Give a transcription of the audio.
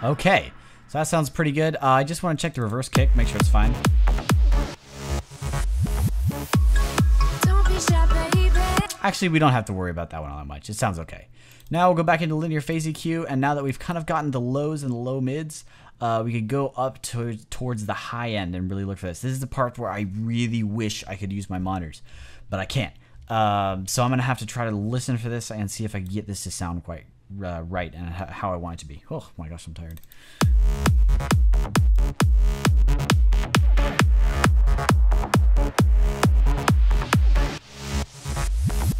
Okay, so that sounds pretty good. I just want to check the reverse kick, make sure it's fine. Actually, we don't have to worry about that one all that much. It sounds okay. Now we'll go back into linear phase EQ, and now that we've kind of gotten the lows and the low mids, we could go up towards the high end and really look for this. This is the part where I really wish I could use my monitors, but I can't. So I'm going to have to try to listen for this and see if I can get this to sound quite right and how I want it to be. Oh my gosh, I'm tired.